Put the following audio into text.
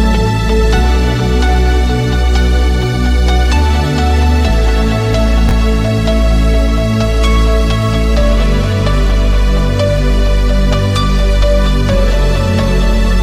(no speech)